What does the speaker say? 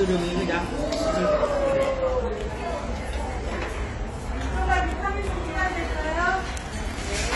(no speech)